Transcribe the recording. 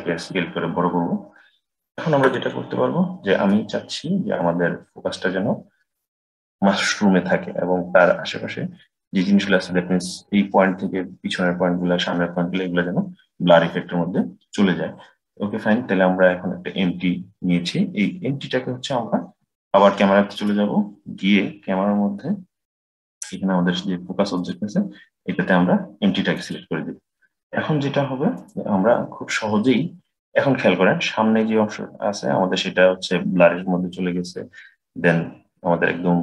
Scale করে বড় করব। এখন আমরা যেটা করতে পারবো যে আমি চাচ্ছি যে আমাদের ফোকাসটা যেন মাশরুমে থাকে এবং তার আশেপাশে যে জিনিসগুলো আছে দ্যাট মিনস এই পয়েন্ট থেকে পিছনের পয়েন্টগুলো সামনের পয়েন্টগুলো এগুলো যেন ব্লার ইফেক্টের মধ্যে চলে যায়। ওকে ফাইন, তাহলে আমরা এখন একটা এমটি নিয়েছি। এই এমটিটাকে হচ্ছে আমরা আবার ক্যামেরাতে চলে যাব, গিয়ে ক্যামেরার মধ্যে এখানে আমাদের যে ফোকাস অবজেক্ট আছে এটাতে আমরা এমটিটাকে সিলেক্ট করে দিই। এখন যেটা হবে আমরা খুব সহজেই, এখন খেয়াল করেন সামনে যে অংশ আছে আমাদের সেটা হচ্ছে ব্লারের মধ্যে চলে গেছে, দেন আমাদের একদম